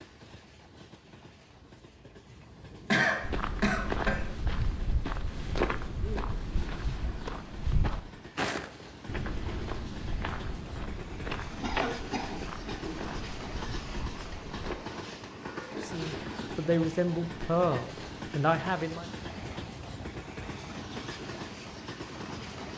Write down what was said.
But they resemble pearl, and I have in my